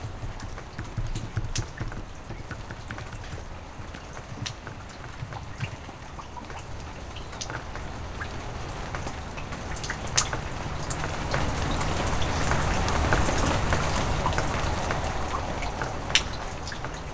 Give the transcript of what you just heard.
(no speech)